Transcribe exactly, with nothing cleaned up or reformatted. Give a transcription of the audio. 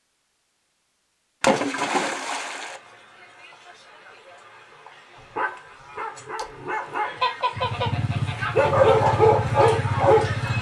(no speech)